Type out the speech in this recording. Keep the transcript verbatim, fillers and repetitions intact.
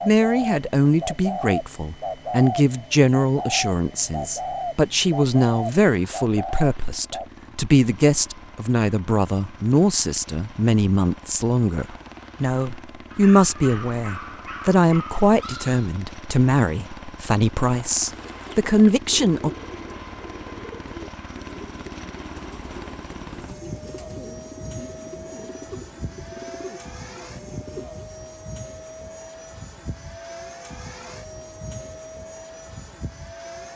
Mary had only to be grateful and give general assurances, but she was now very fully purposed to be the guest of neither brother nor sister many months longer. No, you must be aware that I am quite determined to marry Fanny Price. The conviction of